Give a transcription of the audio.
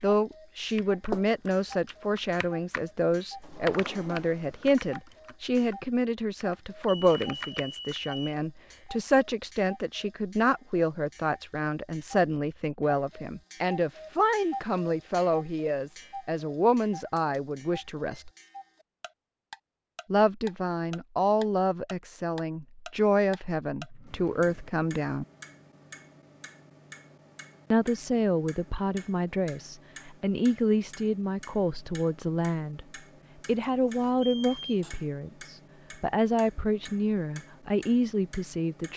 though she would permit no such foreshadowings as those at which her mother had hinted. She had committed herself to forebodings against this young man to such extent that she could not wheel her thoughts round and suddenly think well of him. "And a fine comely fellow he is, as a woman's eye would wish to rest." Love divine, all love excelling, joy of heaven, to earth come down. Now the sail with a part of my dress, and eagerly steered my course towards the land. It had a wild and rocky appearance, but as I approached nearer I easily perceived the